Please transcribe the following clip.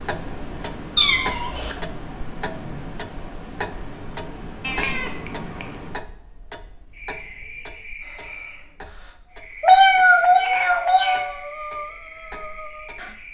(no speech)